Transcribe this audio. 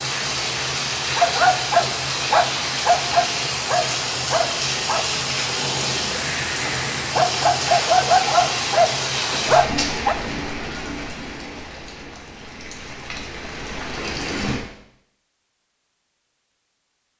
(no speech)